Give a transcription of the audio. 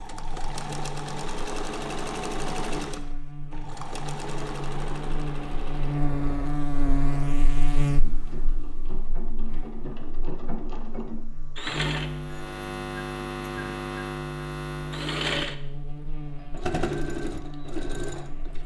(no speech)